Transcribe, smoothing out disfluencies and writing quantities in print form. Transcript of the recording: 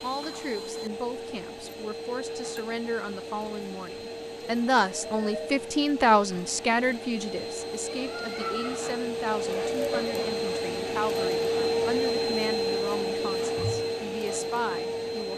All the troops in both camps were forced to surrender on the following morning, and thus only 15,000 scattered fugitives escaped of the 87,200 infantry and cavalry under the command of the Roman consuls. Be a spy, you will